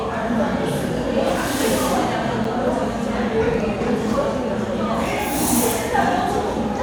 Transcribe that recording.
(no speech)